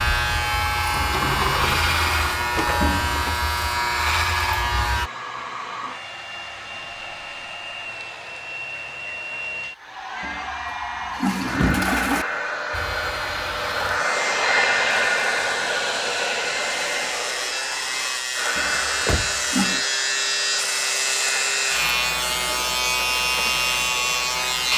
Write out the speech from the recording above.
(no speech)